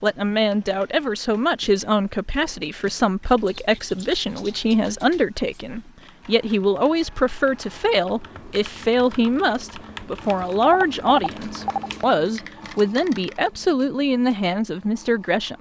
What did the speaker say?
Let a man doubt ever so much his own capacity for some public exhibition which he has undertaken, yet he will always prefer to fail, if fail he must, before a large audience. Was would then be absolutely in the hands of Mr. Gresham.